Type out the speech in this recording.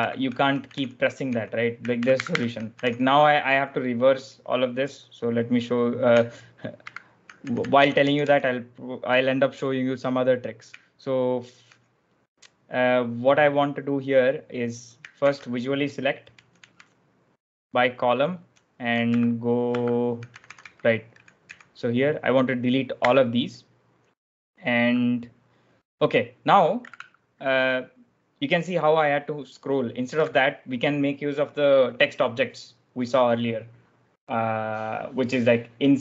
you can't keep pressing that, right? Like there's a solution. Like now I have to reverse all of this. So let me show, while telling you that I'll end up showing you some other tricks. So what I want to do here is first visually select by column and go right. So here I want to delete all of these. And OK, now you can see how I had to scroll. Instead of that, we can make use of the text objects we saw earlier, which is like in